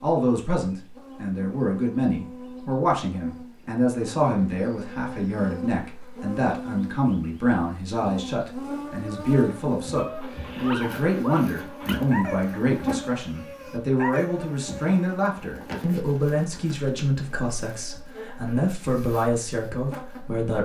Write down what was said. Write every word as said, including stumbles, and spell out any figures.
All those present, and there were a good many, were watching him, and as they saw him there with half a yard of neck, and that uncommonly brown, his eyes shut, and his beard full of soot, it was a great wonder, and only by great discretion, that they were able to restrain their laughter. The Obolensky's regiment of Cossacks, and left for Beryl-Sierkov, where the